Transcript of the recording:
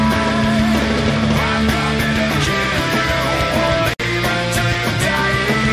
(no speech)